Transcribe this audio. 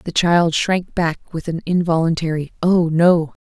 The child shrank back with an involuntary, "Oh, no!"